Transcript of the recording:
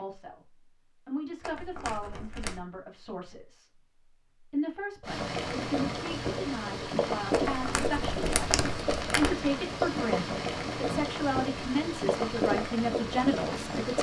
also, and we discover the following from a number of sources. In the first place, it seems frequently denied that the child has sexuality, and to take it for granted that sexuality commences with the ripening of the genitals at the